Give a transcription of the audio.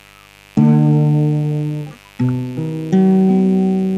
(no speech)